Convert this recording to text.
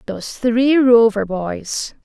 Those 3 Rover Boys.